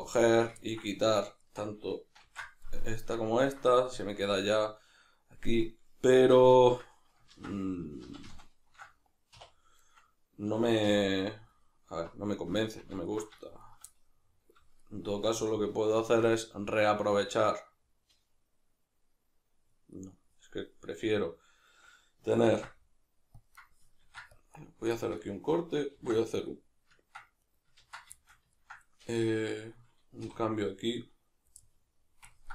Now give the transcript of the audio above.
coger y quitar tanto esta como esta, se me queda ya aquí, pero no me convence, no me gusta. En todo caso, lo que puedo hacer es reaprovechar. No, es que prefiero tener... Voy a hacer aquí un corte, voy a hacer un cambio aquí.